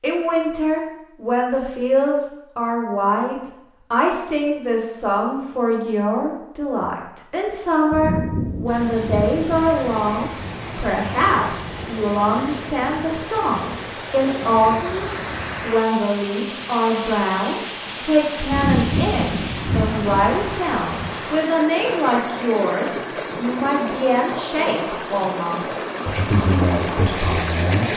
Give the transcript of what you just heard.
In winter, when the fields are white, I sing this song for your delight. In summer, when the days are long, perhaps you'll understand the song. In autumn, when the leaves are brown, take pen and ink and write it down. With a name like yours, you might be any shape almost. What you thinking about this time, man?